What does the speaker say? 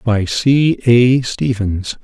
by C. A. Stephens.